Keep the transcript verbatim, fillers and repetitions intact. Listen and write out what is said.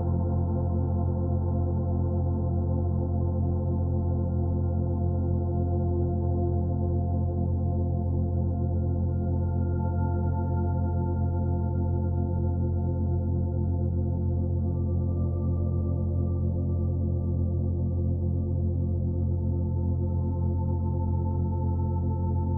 (no speech)